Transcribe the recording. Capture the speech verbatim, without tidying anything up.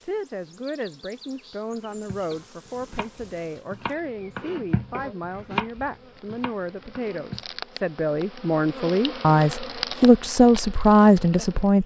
'Tis as good as breaking stones on the road for fourpence a day, or carrying seaweed five miles on your back to manure the potatoes," said Billy, mournfully. He looked so surprised and disappointed.